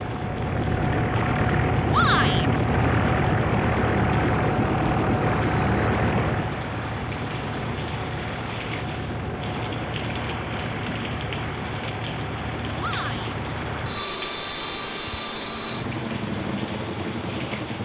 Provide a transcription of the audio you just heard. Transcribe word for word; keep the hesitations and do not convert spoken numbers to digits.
(no speech)